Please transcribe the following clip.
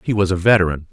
He was a veteran,